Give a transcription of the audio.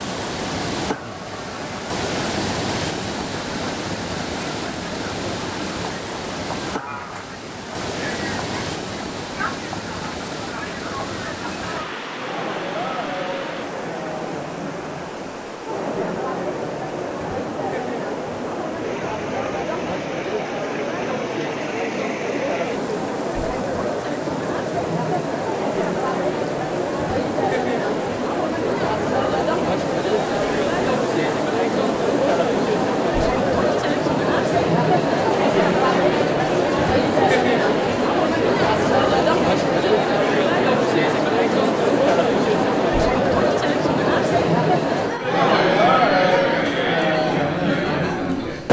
(no speech)